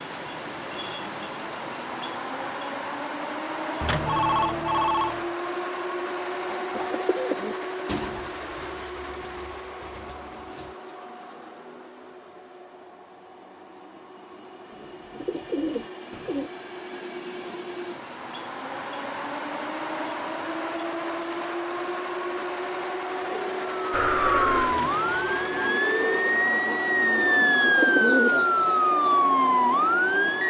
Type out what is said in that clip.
(no speech)